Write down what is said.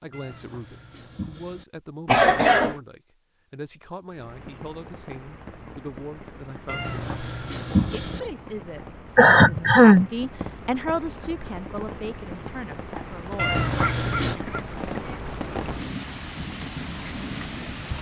I glanced at Reuben, who was, at the moment, on Thorndyke, and as he caught my eye, he held out his hand with a warmth that I found good. "Which place is it?" said Mrs. McCaskey, and hurled a stew pan full of bacon and turnips at her lord.